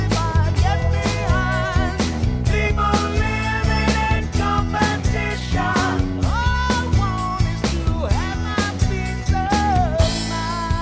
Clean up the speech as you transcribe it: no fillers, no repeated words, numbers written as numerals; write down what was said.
(no speech)